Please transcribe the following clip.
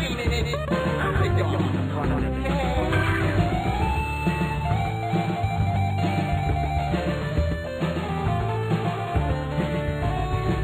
(no speech)